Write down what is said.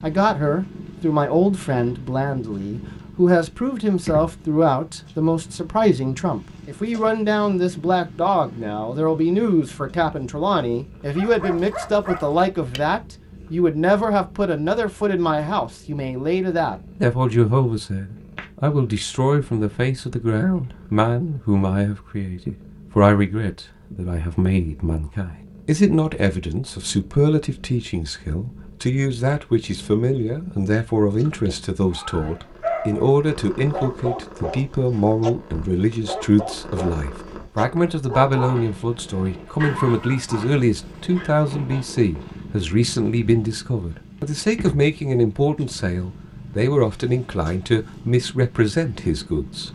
I got her through my old friend Blandly, who has proved himself throughout the most surprising trump. If we run down this black dog now, there will be news for Captain Trelawney. If you had been mixed up with the like of that, you would never have put another foot in my house, you may lay to that. Therefore Jehovah said, I will destroy from the face of the ground man whom I have created, for I regret that I have made mankind. Is it not evidence of superlative teaching skill to use that which is familiar and therefore of interest to those taught, in order to inculcate the deeper moral and religious truths of life? Fragment of the Babylonian flood story, coming from at least as early as 2000 BC, has recently been discovered. For the sake of making an important sale, they were often inclined to misrepresent his goods.